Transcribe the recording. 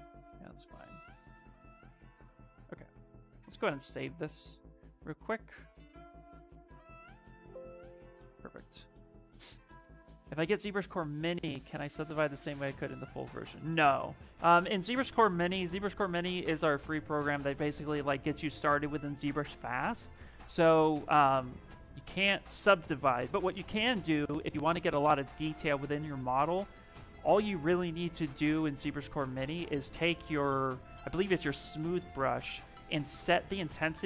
Yeah, that's fine. Okay. Let's go ahead and save this real quick. Perfect. If I get ZBrush Core Mini, can I subdivide the same way I could in the full version? No. In ZBrush Core Mini is our free program that basically like gets you started within ZBrush fast. So you can't subdivide, but what you can do if you want to get a lot of detail within your model, all you really need to do in ZBrush Core Mini is take your, I believe it's your smooth brush, and set the intensity